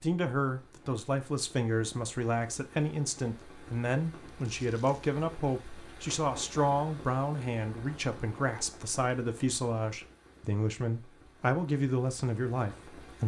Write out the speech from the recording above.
It seemed to her that those lifeless fingers must relax at any instant, and then, when she had about given up hope, she saw a strong, brown hand reach up and grasp the side of the fuselage. The Englishman, "I will give you the lesson of your life."